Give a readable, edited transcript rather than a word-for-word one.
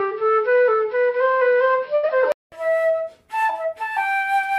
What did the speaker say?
(no speech)